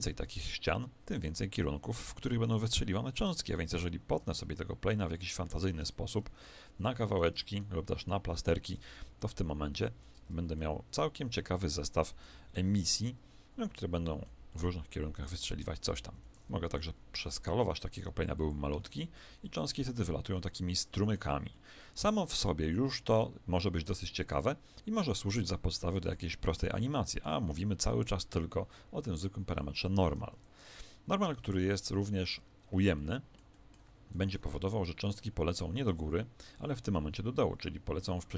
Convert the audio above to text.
więcej takich ścian, tym więcej kierunków, w których będą wystrzeliwane cząstki, a więc jeżeli potnę sobie tego plane'a w jakiś fantazyjny sposób na kawałeczki lub też na plasterki, to w tym momencie będę miał całkiem ciekawy zestaw emisji, które będą w różnych kierunkach wystrzeliwać coś tam. Mogę także przeskalować takiego plane'a, byłby malutki i cząstki wtedy wylatują takimi strumykami. Samo w sobie już to może być dosyć ciekawe i może służyć za podstawę do jakiejś prostej animacji, a mówimy cały czas tylko o tym zwykłym parametrze normal. Normal, który jest również ujemny, będzie powodował, że cząstki polecą nie do góry, ale w tym momencie do dołu, czyli polecą w